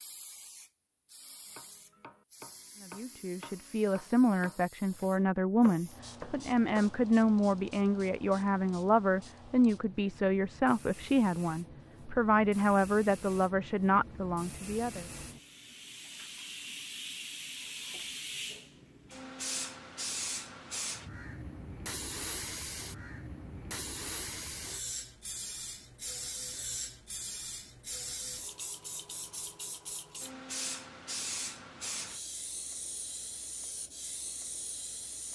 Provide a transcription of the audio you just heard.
One of you two should feel a similar affection for another woman, but M.M. could no more be angry at your having a lover than you could be so yourself if she had one, provided, however, that the lover should not belong to the other.